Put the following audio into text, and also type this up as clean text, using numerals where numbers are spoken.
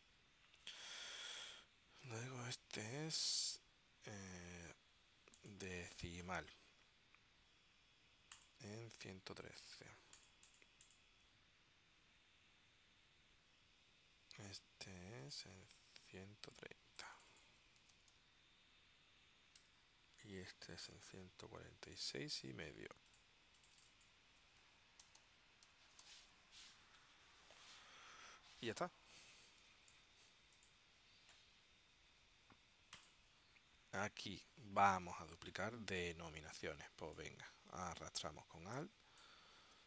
Luego este es decimal en 113. Este es en 130. Y este es en 146,5. Y ya está. Aquí vamos a duplicar denominaciones. Pues venga, arrastramos con Alt